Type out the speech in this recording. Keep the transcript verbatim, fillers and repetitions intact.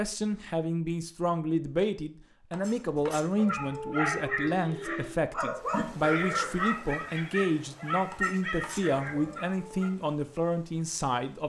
question having been strongly debated, an amicable arrangement was at length effected, by which Filippo engaged not to interfere with anything on the Florentine side of